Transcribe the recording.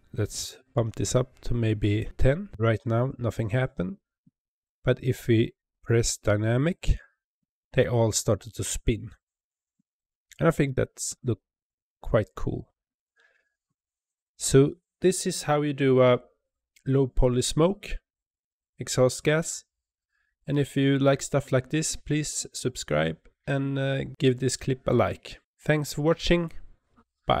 Let's bump this up to maybe 10. Right now, nothing happened. But if we press dynamic, they all started to spin. And I think that's quite cool. So this is how you do a low poly smoke exhaust gas. And if you like stuff like this, please subscribe and give this clip a like. Thanks for watching. Bye.